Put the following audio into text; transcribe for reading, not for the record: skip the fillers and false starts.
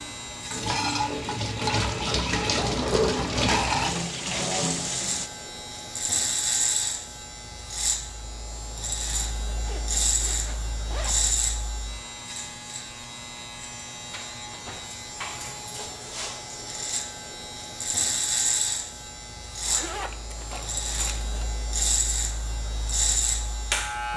(no speech)